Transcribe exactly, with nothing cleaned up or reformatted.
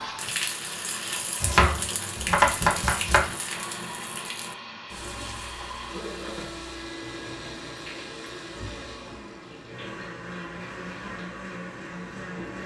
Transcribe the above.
(no speech)